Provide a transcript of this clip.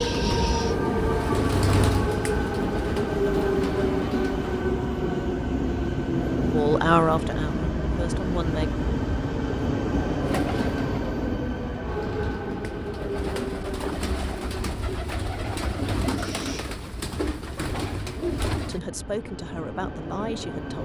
All hour after hour. First on one leg. Had spoken to her about the lie she had told.